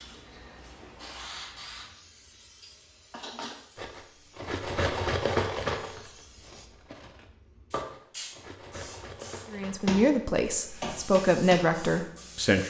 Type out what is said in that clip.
Experience when near the place, spoke up Ned Rector. Century